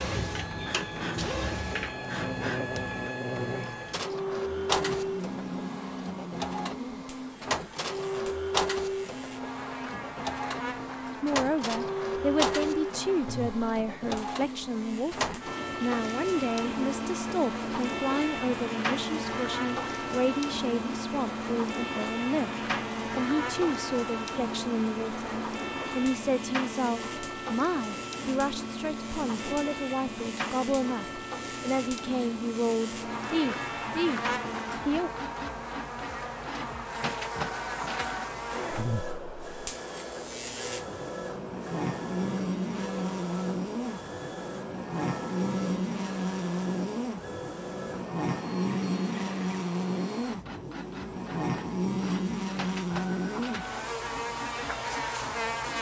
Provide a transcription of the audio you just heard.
Moreover, they would then be two to admire her reflection in the water. Now one day Mr. Stork came flying over the mushy squishy wady shady swamp where the heron lived, and he too saw the reflection in the water. Then he said to himself, "My!" He rushed straight upon poor little Whitebeard to gobble him up, and as he came he roared, "Thief! Thief! He